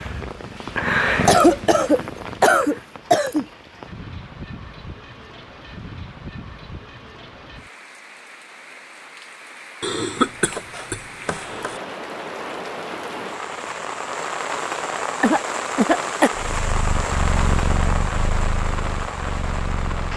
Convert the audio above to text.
(no speech)